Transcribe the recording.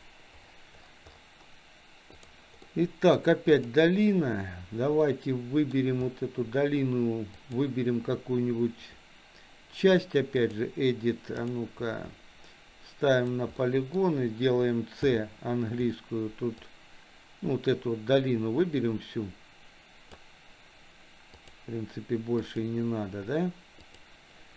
Итак, опять долина. Давайте выберем вот эту долину, выберем какую-нибудь часть, опять же, edit, а ну-ка, ставим на полигоны, делаем C английскую, тут, ну, вот эту вот долину выберем всю. В принципе, больше и не надо, да?